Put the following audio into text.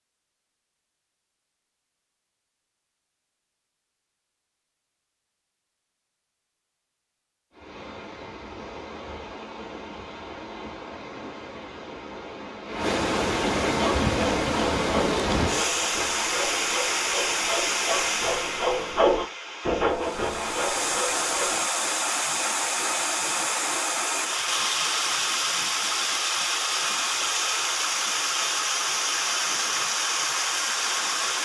(no speech)